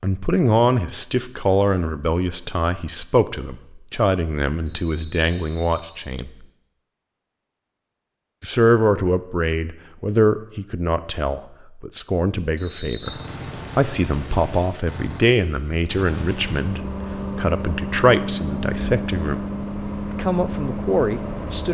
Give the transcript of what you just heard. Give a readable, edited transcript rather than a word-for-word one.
And putting on his stiff collar and rebellious tie, he spoke to them, chiding them into his dangling watch-chain. To serve or to upbraid, whether he could not tell, but scorned to beg her favor. I see them pop off every day in the Mater and Richmond, cut up into tripes in the dissecting room. I come up from the quarry, stood